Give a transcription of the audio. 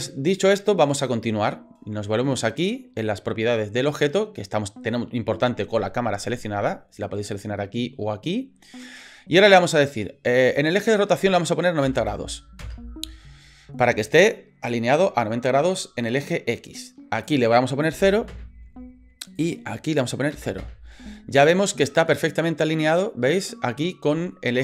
Dicho esto, vamos a continuar y nos volvemos aquí en las propiedades del objeto, que tenemos importante con la cámara seleccionada, si la podéis seleccionar aquí o aquí. Y ahora le vamos a decir, en el eje de rotación le vamos a poner 90 grados, para que esté alineado a 90 grados en el eje X. Aquí le vamos a poner 0 y aquí le vamos a poner 0. Ya vemos que está perfectamente alineado, ¿veis? Aquí con el